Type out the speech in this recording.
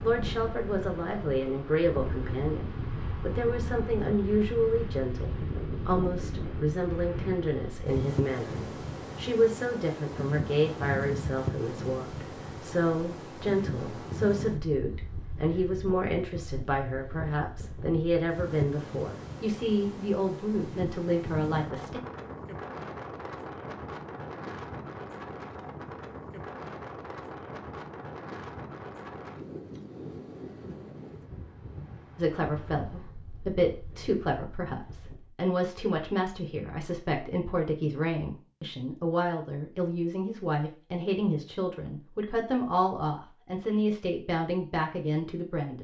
Lord Shelford was a lively and agreeable companion, but there was something unusually gentle, almost resembling tenderness, in his manner. She was so different from her gay, fiery self in this walk, so gentle, so subdued, and he was more interested by her, perhaps, than he had ever been before. You see, the old brute meant to leave her a life estate. A clever fellow, a bit too clever perhaps, and was too much master here, I suspect, in poor Dickie's reign. A Wilder, ill-using his wife and hating his children, would cut them all off and send the estate bounding back again to the Brandons.